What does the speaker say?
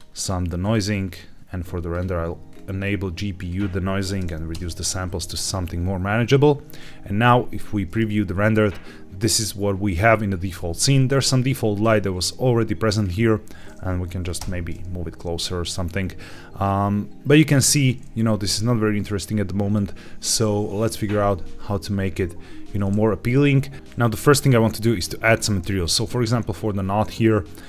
some denoising, and for the render I'll enable GPU denoising and reduce the samples to something more manageable. And now if we preview the rendered, this is what we have in the default scene. There's some default light that was already present here, and we can just maybe move it closer or something. But you can see, you know, this is not very interesting at the moment, so let's figure out how to make it, you know, more appealing. Now the first thing I want to do is to add some materials. So for example, for the knot here,